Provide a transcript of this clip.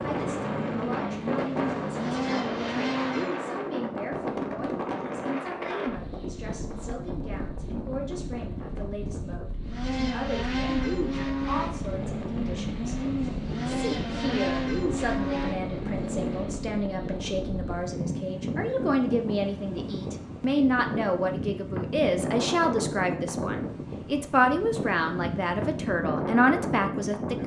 By this time, a large crowd was gathered. Some being barefoot and going backwards, and some lady monkeys dressed in silken gowns and gorgeous raiment of the latest mode, and others bamboozled in all sorts of conditions. "See here," suddenly demanded Prince Zingle, standing up and shaking the bars of his cage. "Are you going to give me anything to eat?" May not know what a gigaboo is, I shall describe this one. Its body was round like that of a turtle, and on its back was a thick